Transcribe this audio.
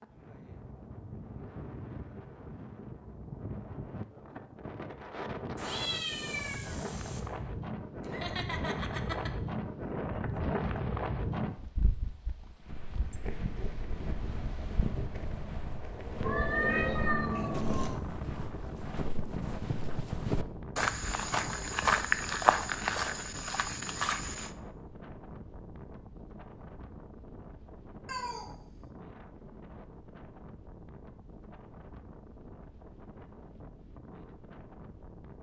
(no speech)